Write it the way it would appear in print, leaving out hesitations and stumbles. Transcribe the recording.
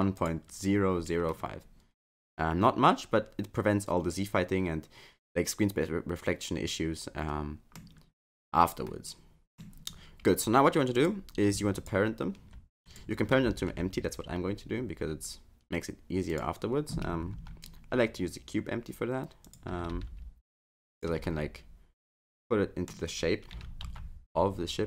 1.005. Not much, but it prevents all the z-fighting and like screen space reflection issues afterwards. Good, so now what you want to do is you want to parent them. You can parent them to empty, that's what I'm going to do because it makes it easier afterwards. I like to use the cube empty for that, because I can like put it into the shape of the ship